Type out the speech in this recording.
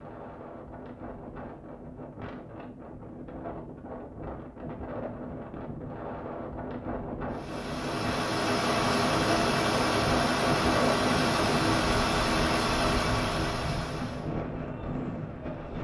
(no speech)